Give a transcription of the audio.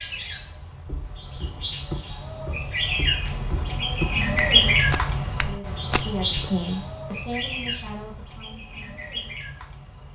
Yes, King. Standing in the shadow of the